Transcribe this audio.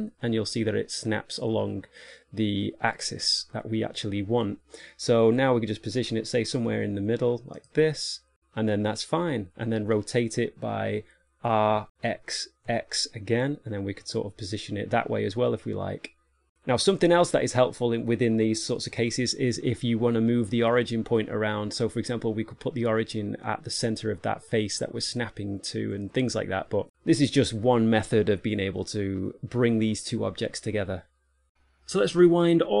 and you'll see that it snaps along the axis that we actually want. So now we can just position it, say, somewhere in the middle like this, and then that's fine. And then rotate it by RXX again, and then we could sort of position it that way as well if we like. Now, something else that is helpful within these sorts of cases is if you want to move the origin point around. So for example, we could put the origin at the center of that face that we're snapping to and things like that. But this is just one method of being able to bring these two objects together. So let's rewind all